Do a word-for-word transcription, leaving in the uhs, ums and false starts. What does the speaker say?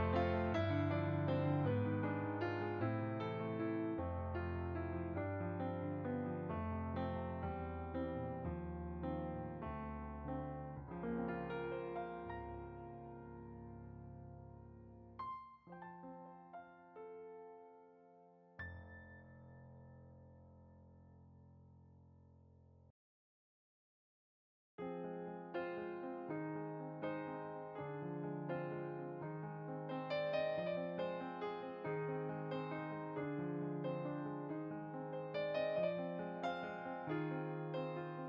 (no speech)